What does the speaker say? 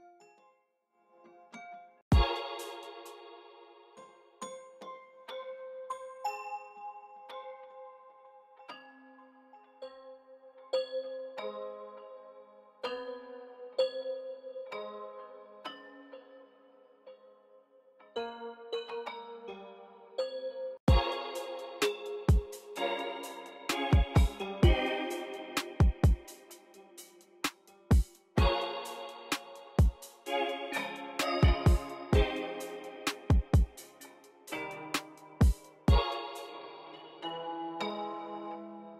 (no speech)